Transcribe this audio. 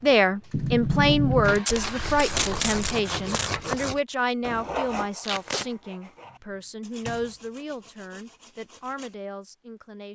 There, in plain words, is the frightful temptation under which I now feel myself sinking. A person who knows the real turn that Armadale's inclination